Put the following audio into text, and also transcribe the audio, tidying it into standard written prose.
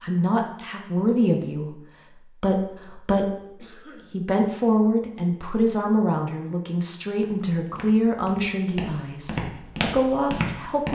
I'm not half worthy of you. But he bent forward and put his arm around her, looking straight into her clear, unshrinking eyes. Like a lost, helpless